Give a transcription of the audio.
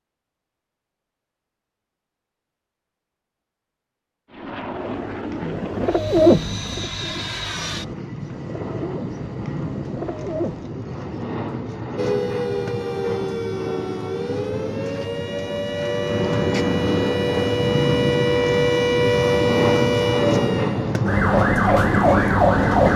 (no speech)